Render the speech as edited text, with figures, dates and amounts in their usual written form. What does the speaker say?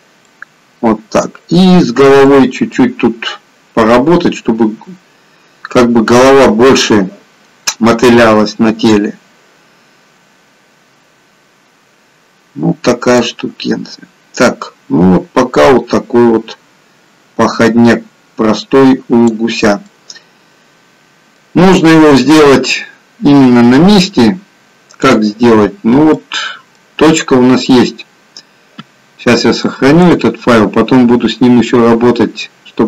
Вот так. И с головой чуть-чуть тут поработать, чтобы как бы голова больше мотылялась на теле. Вот такая штукенция. Так, ну вот пока вот такой вот походняк простой у гуся. Нужно его сделать именно на месте. Как сделать? Ну вот точка у нас есть. Сейчас я сохраню этот файл, потом буду с ним еще работать, чтобы